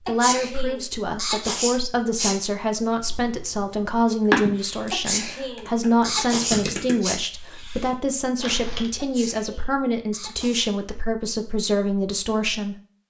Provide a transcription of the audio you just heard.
The latter proves to us that the force of the censor has not spent itself in causing the dream distortion, has not since been extinguished, but that this censorship continues as a permanent institution with the purpose of preserving the distortion.